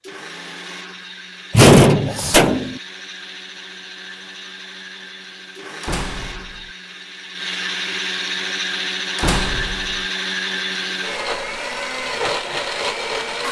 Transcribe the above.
(no speech)